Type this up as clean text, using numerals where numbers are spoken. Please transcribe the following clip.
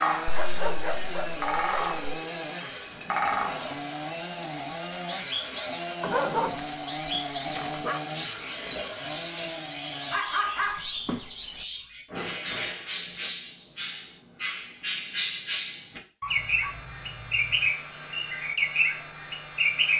(no speech)